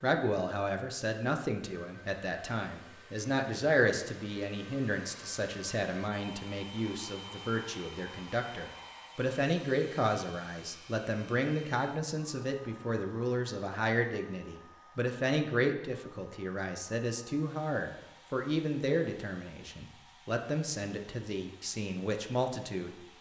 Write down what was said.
Raguel, however, said nothing to him at that time, as not desirous to be any hindrance to such as had a mind to make use of the virtue of their conductor. But if any great cause arise, let them bring the cognizance of it before the rulers of a higher dignity. But if any great difficulty arise that is too hard for even their determination, let them send it to thee, seeing which multitude